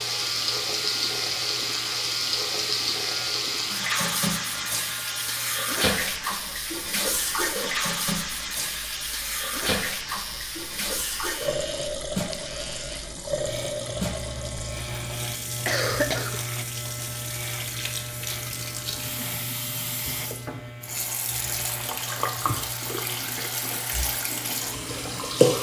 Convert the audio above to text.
(no speech)